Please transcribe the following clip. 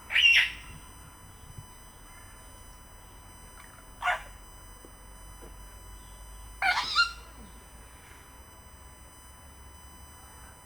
(no speech)